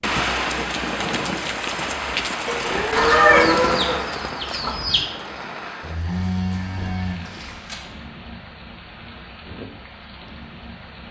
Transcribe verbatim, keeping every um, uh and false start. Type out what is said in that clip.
(no speech)